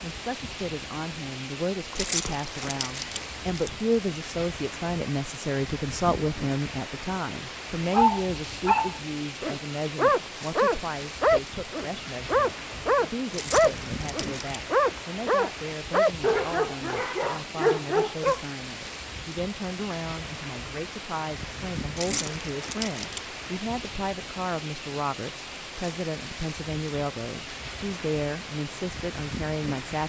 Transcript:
When such a fit is on him, the word is quickly passed around, and but few of his associates find it necessary to consult with him at the time. For many years a sleep was used as a measurement. Once or twice they took fresh measurements, but these didn't fit and they had to go back. When they got there, bathing was all done up, but my father never showed a sign of it. He then turned around and to my great surprise explained the whole thing to his friends. We had the private car of Mr. Roberts, president of the Pennsylvania Railroad. He was there and insisted on carrying my satchel